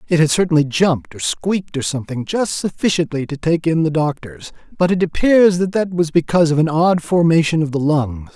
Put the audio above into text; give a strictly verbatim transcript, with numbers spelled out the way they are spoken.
It had certainly jumped or squeaked or something just sufficiently to take in the doctors, but it appears that that was because of an odd formation of the lungs.